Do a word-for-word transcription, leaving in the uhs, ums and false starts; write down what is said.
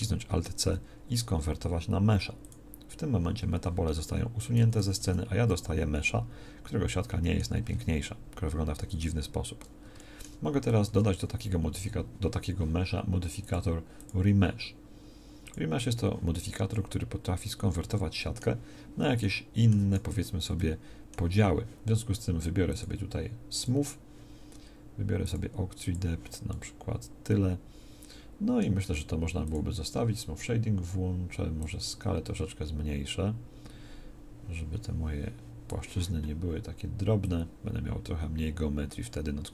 wcisnąć alt C i skonwertować na mesha. W tym momencie metabole zostają usunięte ze sceny, a ja dostaję mesha, którego siatka nie jest najpiękniejsza, która wygląda w taki dziwny sposób. Mogę teraz dodać do takiego, modyfika- do takiego mesha modyfikator remesh. Remesh jest to modyfikator, który potrafi skonwertować siatkę na jakieś inne, powiedzmy sobie, podziały. W związku z tym wybiorę sobie tutaj smooth, wybiorę sobie octree depth, na przykład tyle. No i myślę, że to można byłoby zostawić. Smooth shading włączę, może skalę troszeczkę zmniejszę, żeby te moje płaszczyzny nie były takie drobne. Będę miał trochę mniej geometrii wtedy, nad